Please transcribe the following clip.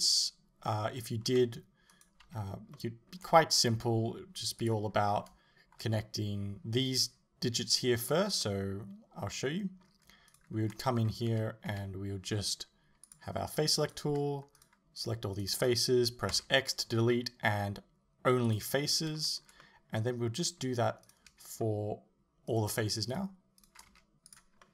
if you did, you'd be quite simple. It would just be all about connecting these digits here first. So I'll show you. We would come in here and we would just have our face select tool, select all these faces, press X to delete and only faces. And then we'll just do that for all the faces now.